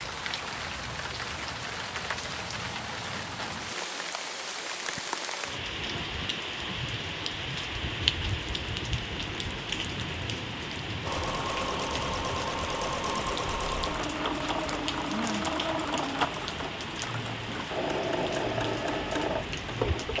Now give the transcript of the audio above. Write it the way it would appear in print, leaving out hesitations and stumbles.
Mm.